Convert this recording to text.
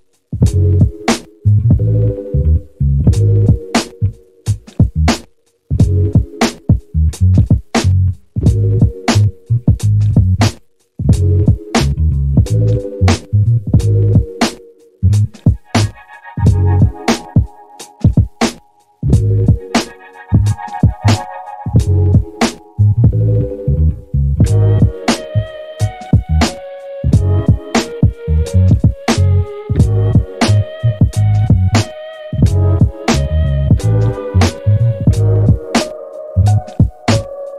(no speech)